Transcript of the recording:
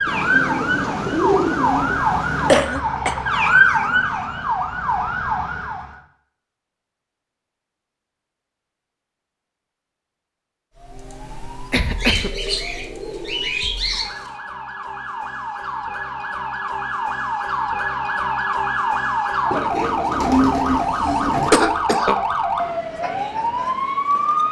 (no speech)